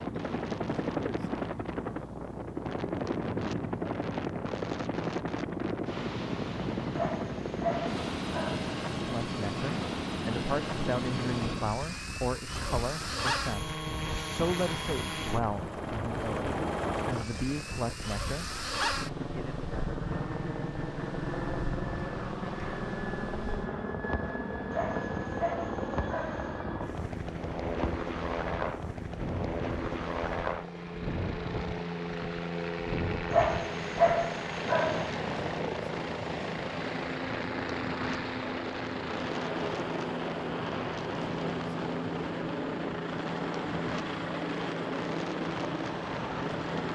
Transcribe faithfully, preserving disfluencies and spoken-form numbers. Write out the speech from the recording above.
And the parts found in green flower, or its color, or scent. So let us say, well, as the bees collect nectar,